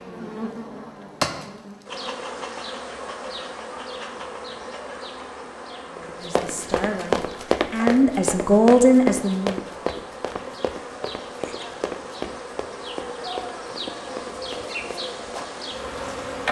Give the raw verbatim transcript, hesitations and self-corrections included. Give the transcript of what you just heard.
There's the starlight, and as golden as the moon.